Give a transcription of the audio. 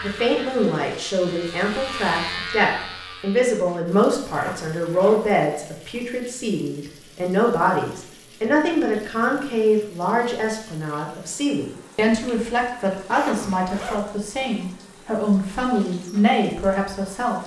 The faint moonlight showed an ample tract of deck, invisible in most parts under rolled beds of putrid seaweed and no bodies, and nothing but a concave, large esplanade of seaweed. And to reflect that others might have felt the same, her own family, nay, perhaps herself,